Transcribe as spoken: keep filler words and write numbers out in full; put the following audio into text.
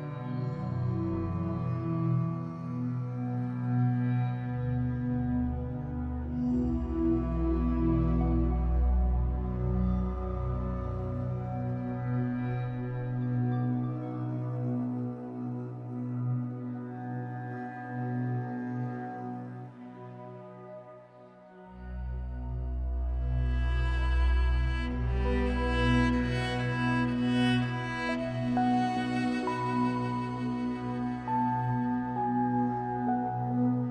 (no speech)